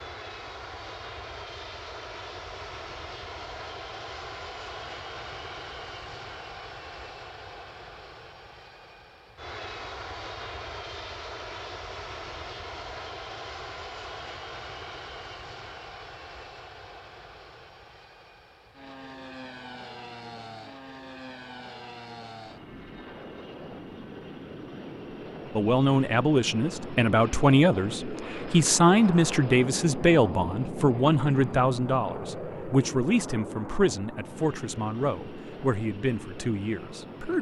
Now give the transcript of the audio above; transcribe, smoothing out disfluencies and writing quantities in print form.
A well-known abolitionist, and about 20 others, he signed Mr. Davis's bail bond for $100,000, which released him from prison at Fortress Monroe, where he had been for 2 years.